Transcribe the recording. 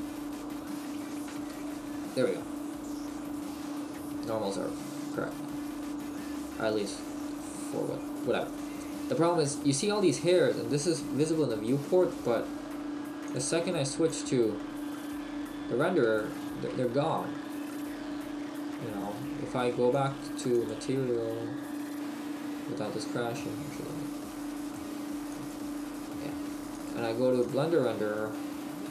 There we go. Normal 0. Correct. Or at least forward. Whatever. The problem is, you see all these hairs, and this is visible in the viewport, but the second I switch to the renderer, they're gone. You know, if I go back to material without this crashing, actually, yeah, and I go to Blender renderer,